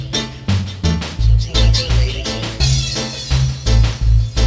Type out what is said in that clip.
(no speech)